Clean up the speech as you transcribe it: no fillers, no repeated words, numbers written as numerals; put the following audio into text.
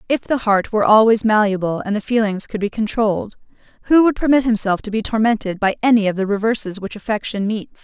If the heart were always malleable and the feelings could be controlled, who would permit himself to be tormented by any of the reverses which affection meets?